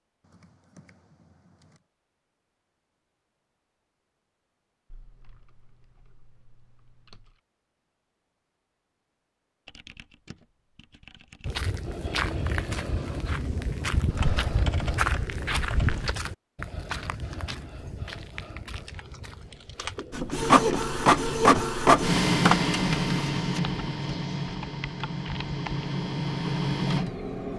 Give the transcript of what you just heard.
(no speech)